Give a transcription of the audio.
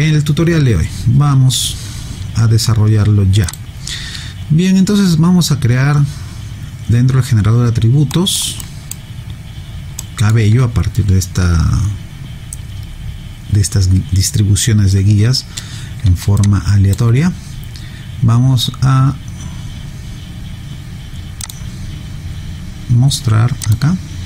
En el tutorial de hoy vamos a desarrollarlo ya. Bien, entonces vamos a crear dentro del generador de atributos cabello a partir de estas distribuciones de guías en forma aleatoria. Vamos a mostrar acá